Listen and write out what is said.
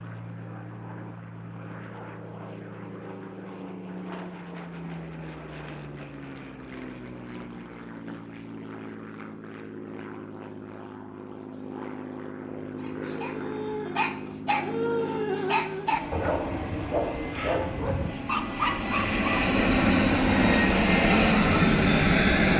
(no speech)